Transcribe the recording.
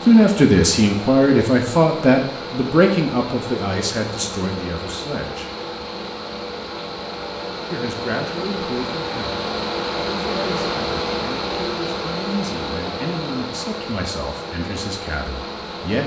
Soon after this, he inquired if I thought that the breaking up of the ice had destroyed the other sledge. It has gradually proven out that it is uneasy when anyone except myself enters his cabin. Yet